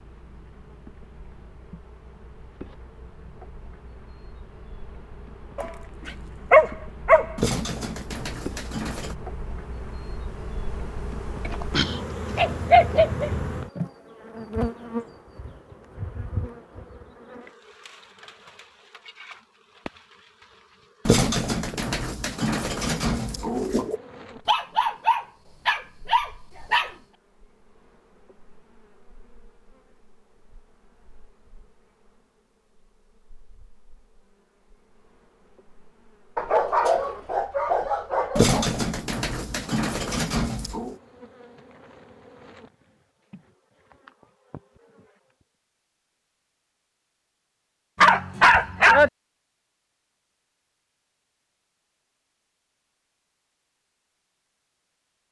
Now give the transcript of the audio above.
(no speech)